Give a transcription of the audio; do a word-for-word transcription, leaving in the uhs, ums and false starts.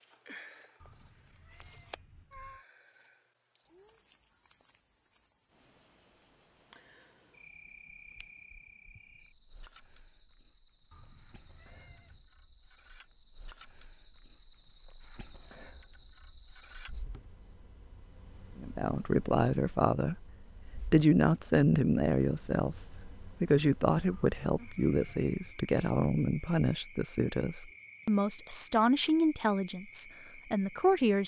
"About," replied her father. "Did you not send him there yourself, because you thought it would help Ulysses to get home and punish the suitors?" Most astonishing intelligence, and the courtiers